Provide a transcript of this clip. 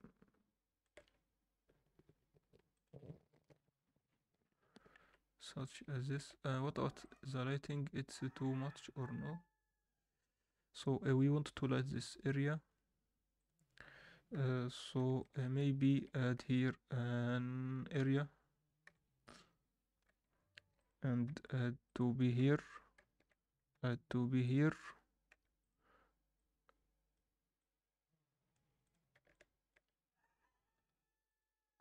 such as this. What about the lighting? It's too much or no? So we want to light this area. So maybe add here an area and add to be here, add to be here,